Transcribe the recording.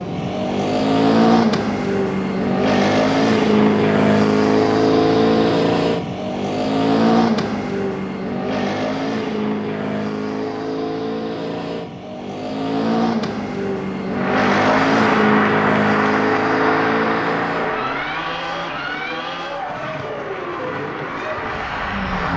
(no speech)